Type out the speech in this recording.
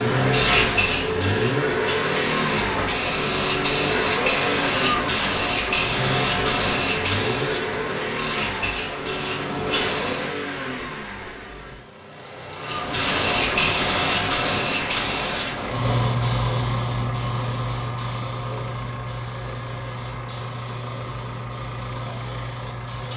(no speech)